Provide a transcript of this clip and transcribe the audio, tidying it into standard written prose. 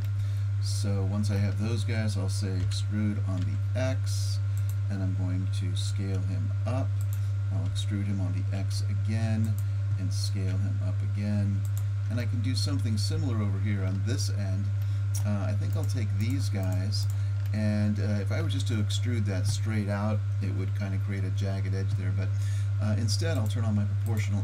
So once I have those guys, I'll say extrude on the X, and I'm going to scale him up. I'll extrude him on the X again and scale him up again. And I can do something similar over here on this end. I think I'll take these guys, and if I were just to extrude that straight out, it would kind of create a jagged edge there, but instead I'll turn on my proportional